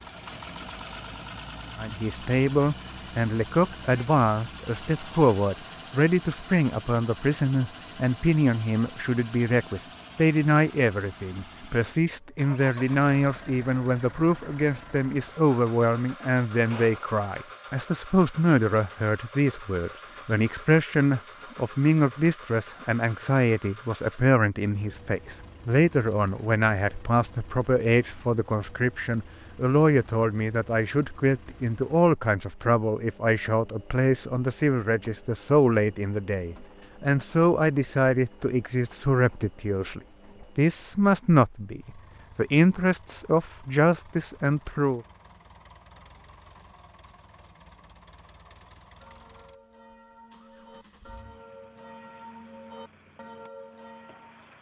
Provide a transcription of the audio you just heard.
And he stable, and Lecoq advanced a step forward, ready to spring upon the prisoner and pinion him should it be requisite. They deny everything, persist in their denials even when the proof against them is overwhelming, and then they cry. As the supposed murderer heard these words, an expression of mingled distress and anxiety was apparent in his face. Later on, when I had passed the proper age for the conscription, a lawyer told me that I should get into all kinds of trouble if I sought a place on the civil register so late in the day, and so I decided to exist surreptitiously. This must not be. The interests of justice and truth.